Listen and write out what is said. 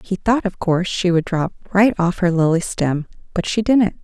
He thought, of course, she would drop right off her lily stem, but she didn't.